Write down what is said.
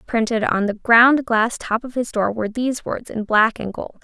Printed on the ground glass top of his door were these words in black and gold: